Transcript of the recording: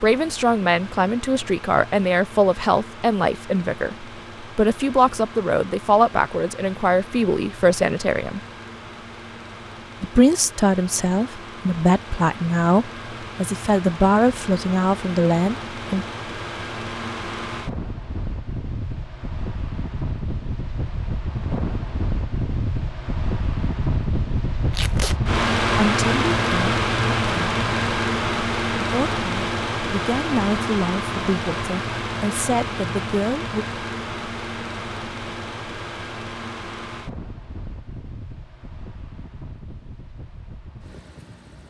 Brave and strong men climb into a streetcar and they are full of health and life and vigor. But a few blocks up the road, they fall out backwards and inquire feebly for a sanitarium. The prince thought himself in a bad plight now, as he felt the barrel floating out from the land and began now to long for the water and said that the girl would